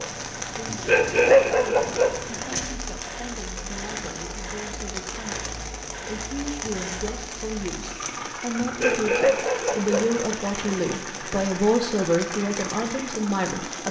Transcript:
In the year of Dr. Liu, by a voiceover, create an items environment.